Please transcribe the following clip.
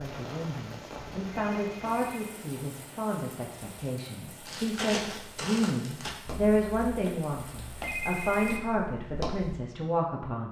We found it far to exceed his fondest expectations. He said, "Jeannie, there is one thing wanting, a fine carpet for the princess to walk upon."